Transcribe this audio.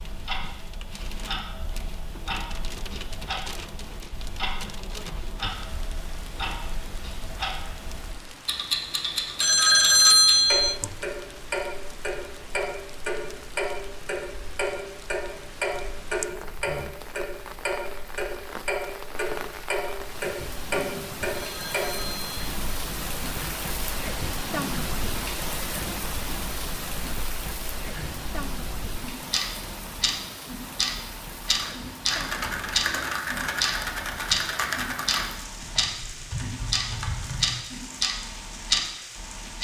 (no speech)